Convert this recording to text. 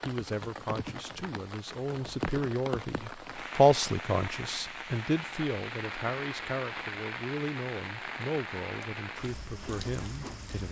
He was ever conscious, too, of his own superiority, falsely conscious, and did feel that if Harry's character were really known, no girl would in truth prefer him, it